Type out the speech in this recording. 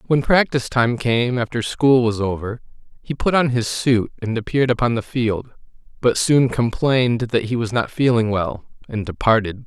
When practice time came after school was over, he put on his suit and appeared upon the field, but soon complained that he was not feeling well and departed.